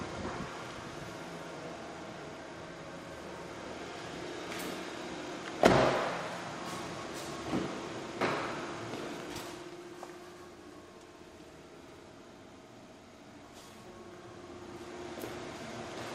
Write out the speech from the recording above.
(no speech)